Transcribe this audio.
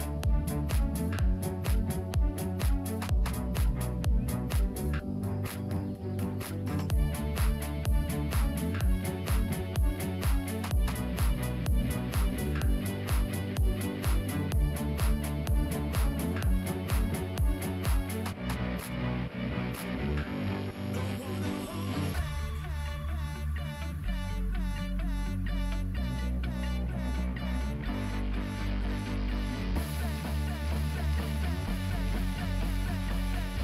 (no speech)